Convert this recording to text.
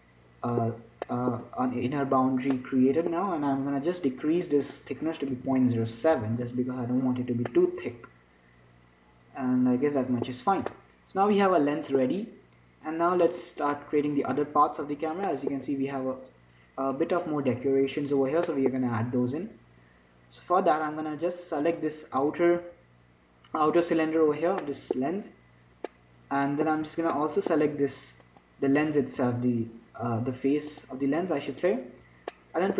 uh, an inner boundary created now, and I'm gonna just decrease this thickness to be 0.07 just because I don't want it to be too thick, and I guess that much is fine. So now we have a lens ready, and now let's start creating the other parts of the camera. As you can see, we have a bit of more decorations over here, so we are gonna add those in. So for that, I'm gonna just select this outer cylinder over here, this lens, and then I'm just gonna also select the lens itself, the face of the lens, I should say, and then